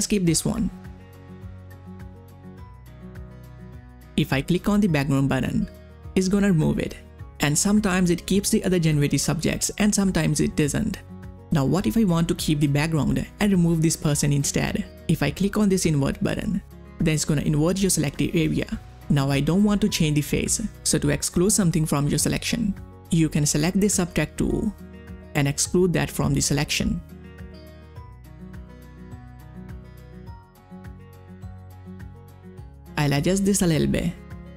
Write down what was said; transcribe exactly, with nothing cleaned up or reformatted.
skip this one. If I click on the background button, it's gonna remove it. And sometimes it keeps the other generated subjects and sometimes it doesn't. Now what if I want to keep the background and remove this person instead? If I click on this invert button, then it's gonna invert your selected area. Now I don't want to change the face, so to exclude something from your selection, you can select the subtract tool and exclude that from the selection. I'll adjust this a little bit